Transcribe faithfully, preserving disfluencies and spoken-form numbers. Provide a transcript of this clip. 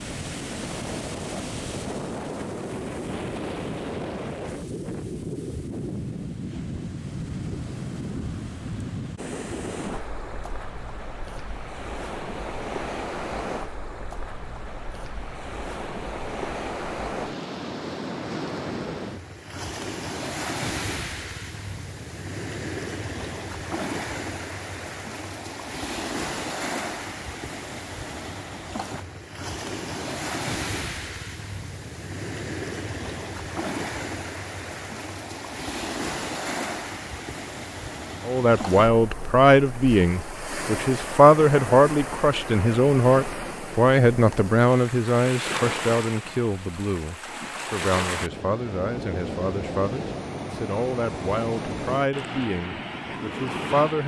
That wild pride of being, which his father had hardly crushed in his own heart. Why had not the brown of his eyes crushed out and killed the blue? For brown were his father's eyes and his father's father's. Said all that wild pride of being, which his father had